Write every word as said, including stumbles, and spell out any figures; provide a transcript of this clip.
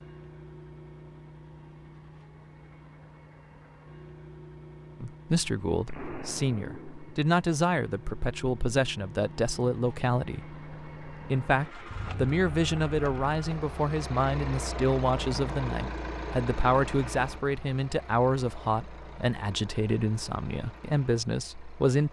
Mister Gould, Senior, did not desire the perpetual possession of that desolate locality. In fact, the mere vision of it arising before his mind in the still watches of the night had the power to exasperate him into hours of hot and agitated insomnia, and business was in